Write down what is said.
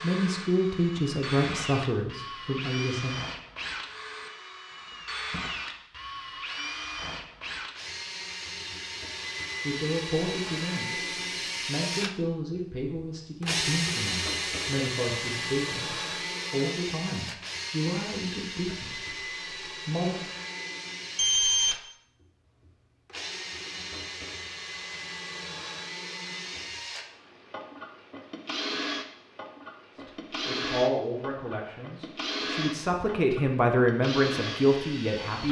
Many school teachers are great sufferers from ASF. With the reported demand, make them feel as if people were sticking pins in them, metaphorically speaking, all the time. You are a bit different. Recall all recollections. She would supplicate him by the remembrance of guilty yet happy